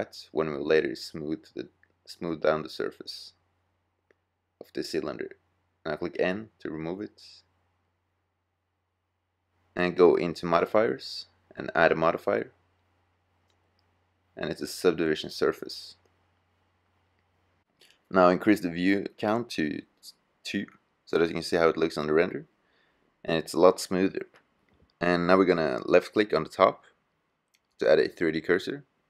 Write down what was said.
when we later smooth down the surface of the cylinder. Now click N to remove it, and go into modifiers and add a modifier, and it's a subdivision surface. Now increase the view count to 2 so that you can see how it looks on the render, and it's a lot smoother. And now we're gonna left click on the top to add a 3D cursor,